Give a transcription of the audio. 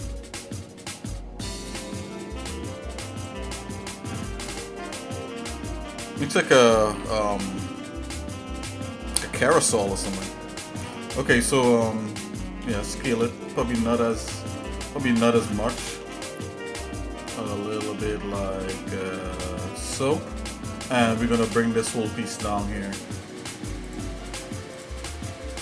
We took a carousel or something. Okay, so yeah, scale it. Probably not as much. A little bit like so, and we're gonna bring this whole piece down here.